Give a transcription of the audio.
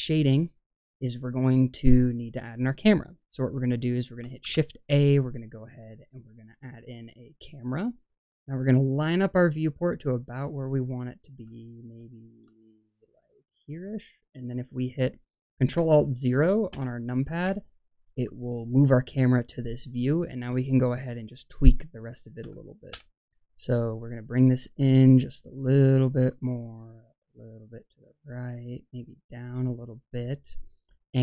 shading is we're going to need to add in our camera. So what we're going to do is we're going to hit Shift A. We're going to go ahead and we're going to add in a camera. Now we're going to line up our viewport to about where we want it to be, maybe like here-ish. And then if we hit Control-Alt-0 on our numpad, it will move our camera to this view. And now we can go ahead and just tweak the rest of it a little bit. So we're going to bring this in just a little bit more, a little bit to the right, maybe down a little bit.